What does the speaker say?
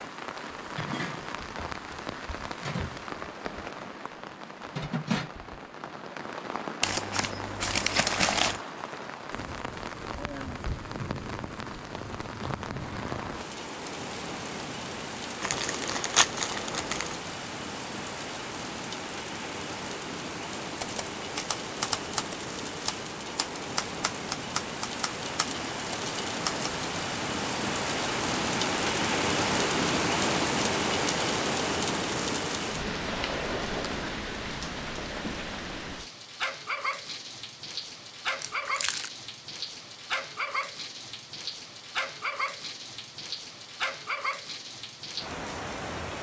(no speech)